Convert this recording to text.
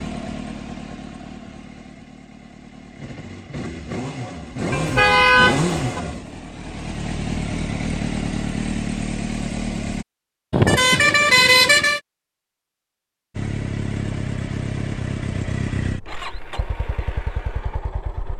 (no speech)